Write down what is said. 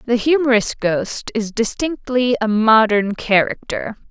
The humorous ghost is distinctly a modern character.